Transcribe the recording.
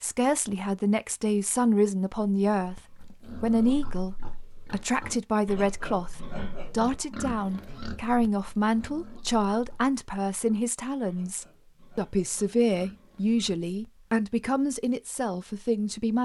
Scarcely had the next day's sun risen upon the earth, when an eagle, attracted by the red cloth, darted down, carrying off mantle, child, and purse in his talons. Up is severe, usually, and becomes in itself a thing to be